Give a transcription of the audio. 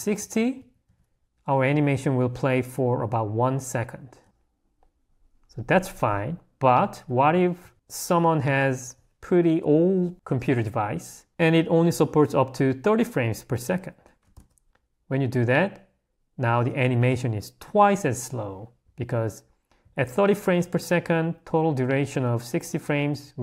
60, our animation will play for about 1 second. So that's fine. But what if someone has pretty old computer device and it only supports up to 30 frames per second? When you do that, now the animation is twice as slow, because at 30 frames per second, total duration of 60 frames